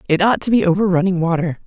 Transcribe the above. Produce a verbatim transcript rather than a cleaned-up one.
It ought to be over running water.